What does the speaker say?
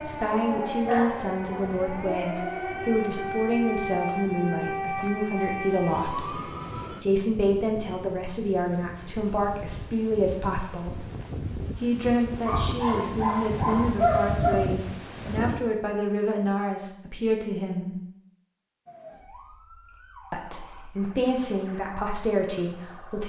Spouting the 2 winged sons of the north wind, who were disporting themselves in the moonlight a few 100 feet aloft. Jason bade them tell the rest of the Argonauts to embark as speedily as possible. He dreamt that she whom he had seen in the forest ways, and afterward by the river Anaurus, appeared to him. But in fancying that posterity will